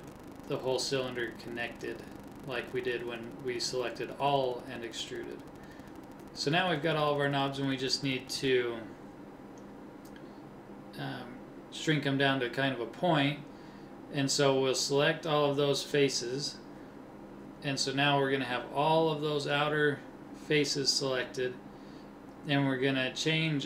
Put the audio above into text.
the whole cylinder connected like we did when we selected all and extruded. So now we've got all of our knobs, and we just need to shrink them down to kind of a point. And so we'll select all of those faces, and so now we're going to have all of those outer faces selected, and we're going to change